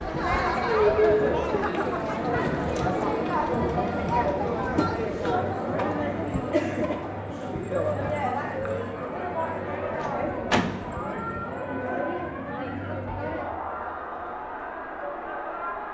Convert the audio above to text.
(no speech)